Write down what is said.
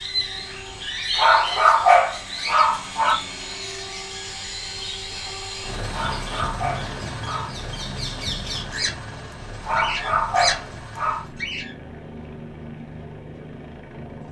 (no speech)